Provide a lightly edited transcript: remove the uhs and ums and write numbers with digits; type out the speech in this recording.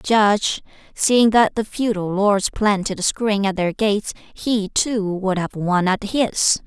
Judge, seeing that the feudal lords planted a screen at their gates, he too would have one at his.